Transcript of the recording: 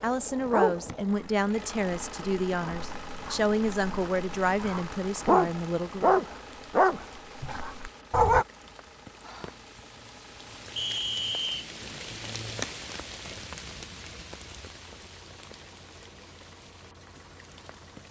Allison arose and went down the terrace to do the honors, showing his uncle where to drive in and put his car in the little garage.